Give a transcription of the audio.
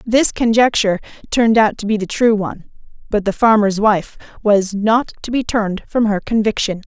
This conjecture turned out to be the true one, but the farmer's wife was not to be turned from her conviction.